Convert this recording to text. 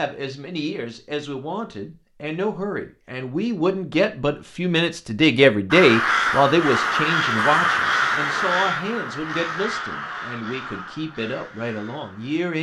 have as many years as we wanted and no hurry. And we wouldn't get but a few minutes to dig every day while they was changing watches. And so our hands wouldn't get blistered, and we could keep it up right along, year in